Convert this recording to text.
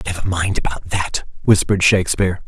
"Never mind about that," whispered Shakespeare.